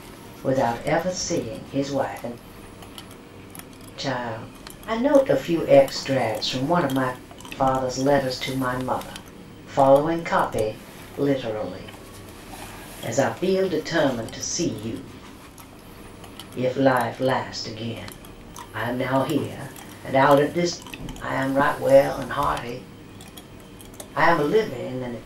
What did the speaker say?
without ever seeing his wife. And, child, I note a few extracts from one of my father's letters to my mother, following copy literally. As I feel determined to see you, if life lasts again. I am now here, and out at this I am right well and hearty. I am a living and